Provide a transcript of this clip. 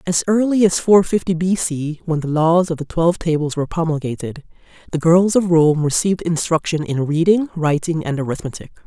As early as 450 BC, when the laws of the 12 Tables were promulgated, the girls of Rome received instruction in reading, writing, and arithmetic.